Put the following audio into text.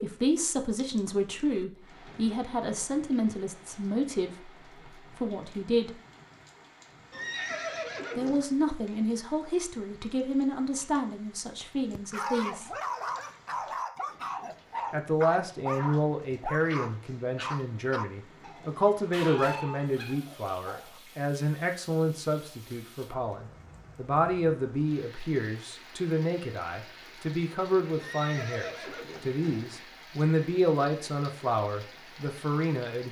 If these suppositions were true, he had had a sentimentalist's motive for what he did. There was nothing in his whole history to give him an understanding of such feelings as these. At the last annual Apiarian convention in Germany, a cultivator recommended wheat flour as an excellent substitute for pollen. The body of the bee appears, to the naked eye, to be covered with fine hairs. To these, when the bee alights on a flower, the farina